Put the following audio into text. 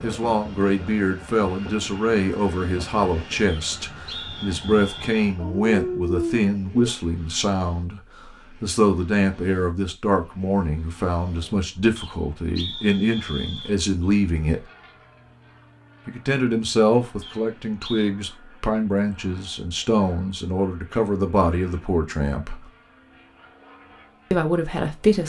His long gray beard fell in disarray over his hollow chest. His breath came and went with a thin, whistling sound, as though the damp air of this dark morning found as much difficulty in entering as in leaving it. He contented himself with collecting twigs, pine branches, and stones in order to cover the body of the poor tramp. I would have had a fitter